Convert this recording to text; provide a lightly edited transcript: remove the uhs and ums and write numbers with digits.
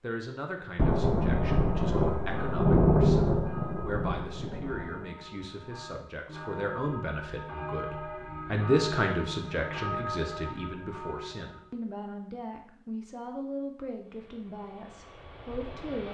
There is another kind of subjection which is called economic or civil, whereby the superior makes use of his subjects for their own benefit and good. And this kind of subjection existed even before sin. About on deck, we saw the little brig drifting by us, hove to